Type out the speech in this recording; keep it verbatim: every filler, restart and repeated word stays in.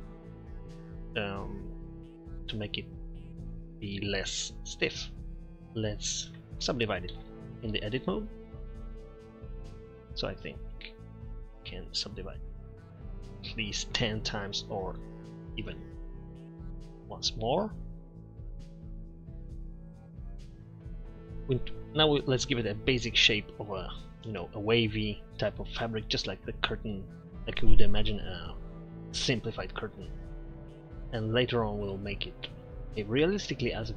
um, to make it be less stiff. Let's subdivide it in the edit mode. So I think we can subdivide at least ten times or even once more. We, now we, let's give it a basic shape of a, you know, a wavy type of fabric, just like the curtain, like you would imagine a simplified curtain. And later on we'll make it realistically as